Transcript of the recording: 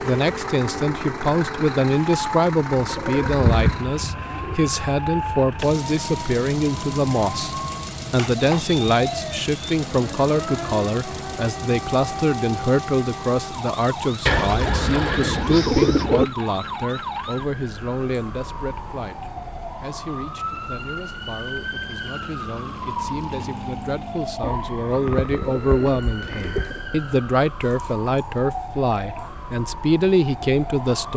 The next instant he pounced with an indescribable speed and lightness, his head and forepaws disappearing into the moss, and the dancing lights shifting from color to color as they clustered and hurtled across the arch of sky seemed to stoop in cold laughter over his lonely and desperate plight. As he reached the nearest burrow which was not his own, it seemed as if the dreadful sounds were already overwhelming him. He made the dry turf a light earth fly, and speedily he came to the